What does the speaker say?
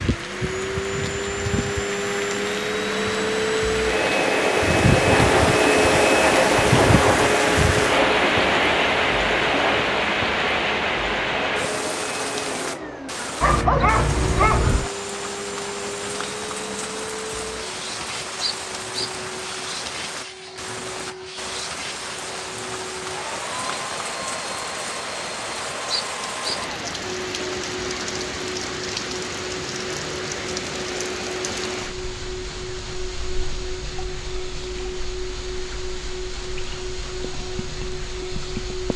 (no speech)